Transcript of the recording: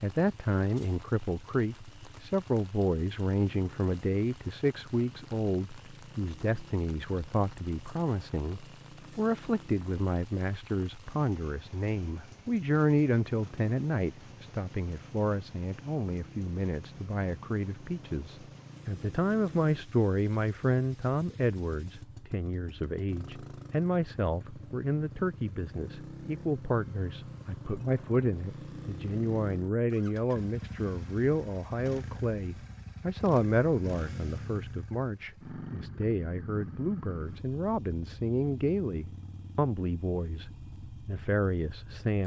At that time, in Cripple Creek, several boys ranging from a day to 6 weeks old, whose destinies were thought to be promising, were afflicted with my master's ponderous name. We journeyed until 10 at night, stopping at Florissant only a few minutes to buy a crate of peaches. At the time of my story, my friend Tom Edwards, 10 years of age, and myself were in the turkey business, equal partners. I put my foot in it, a genuine red and yellow mixture of real Ohio clay. I saw a meadowlark on the 1st of March. This day I heard bluebirds and robins singing gaily. Humbly boys. Nefarious Sam